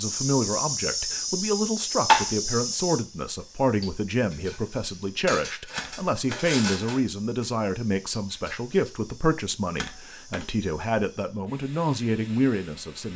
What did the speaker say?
a familiar object, would be a little struck with the apparent sordidness of parting with a gem he had professedly cherished, unless he feigned as a reason the desire to make some special gift with the purchase money, and Tito had at that moment a nauseating weariness of